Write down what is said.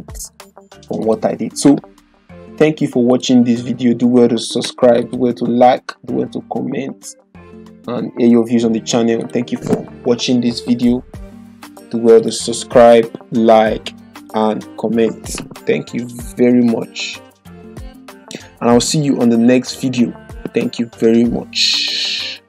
from what I did. So thank you for watching this video. Do well to subscribe, do well to like, do well to comment and hear your views on the channel. Thank you for watching this video. Do well to subscribe, like and comment. Thank you very much, and I'll see you on the next video. Thank you very much.